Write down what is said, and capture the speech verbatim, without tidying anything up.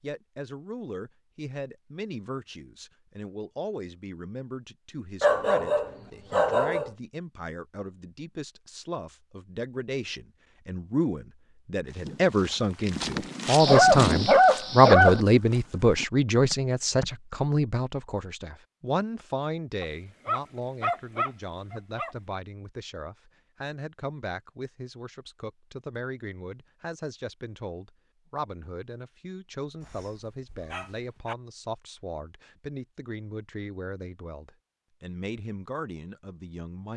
Yet, as a ruler, he had many virtues, and it will always be remembered to his credit that he dragged the empire out of the deepest slough of degradation and ruin that it had ever sunk into. All this time, Robin Hood lay beneath the bush, rejoicing at such a comely bout of quarterstaff. One fine day, not long after Little John had left abiding with the sheriff, and had come back with his worship's cook to the merry greenwood, as has just been told, Robin Hood and a few chosen fellows of his band lay upon the soft sward beneath the greenwood tree where they dwelled, and made him guardian of the young mice.